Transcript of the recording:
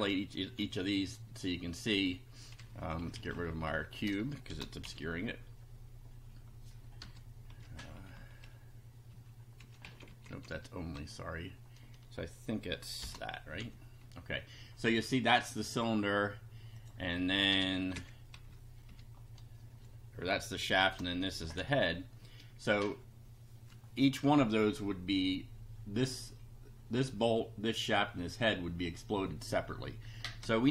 each of these so you can see. Let's get rid of my cube because it's obscuring it. Nope, that's only, sorry. So I think it's that, right? Okay, so you see that's the cylinder, and then, or that's the shaft, and then this is the head. So each one of those would be, this bolt, this shaft, and this head would be exploded separately. So we